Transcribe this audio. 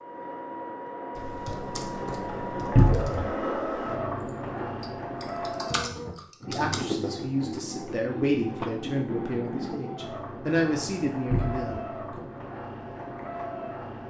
The actresses who used to sit there waiting for their turn to appear on the stage, and I was seated near Camille.